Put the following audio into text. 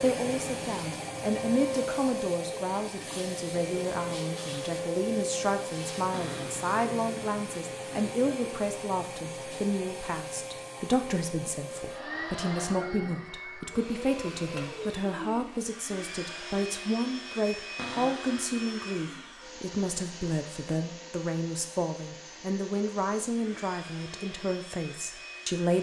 They all sit down, and amid the Commodore's growls and grins, irregular eyes, and Jacquelina's shrugs and smiles and sidelong glances and ill-repressed laughter, the meal passed. The doctor has been sent for, but he must not be moved. It could be fatal to him. But her heart was exhausted by its one great, all-consuming grief. It must have bled, for then the rain was falling, and the wind rising and driving it into her face. She lay